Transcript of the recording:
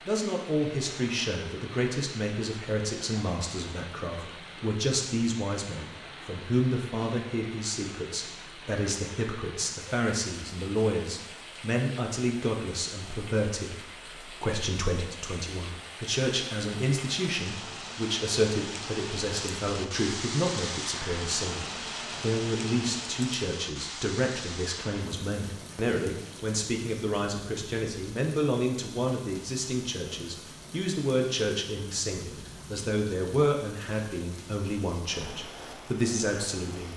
Does not all history show that the greatest makers of heretics and masters of that craft were just these wise men, from whom the Father hid his secrets, that is, the hypocrites, the Pharisees, and the lawyers, men utterly godless and perverted? Question 20-21. The Church as an institution, which asserted that it possessed infallible truth, did not make its appearance single. There were at least 2 churches directly this claim was made. Ordinarily, when speaking of the rise of Christianity, men belonging to one of the existing churches use the word church in singular, as though there were and had been only one church. But this is absolutely